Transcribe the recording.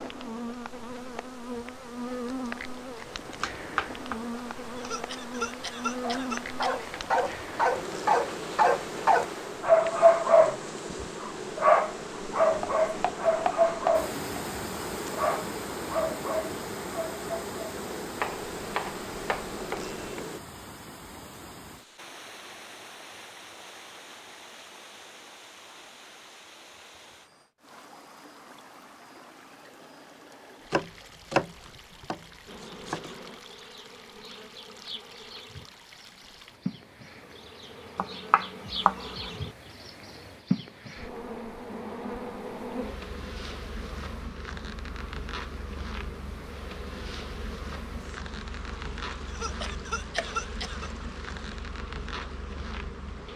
(no speech)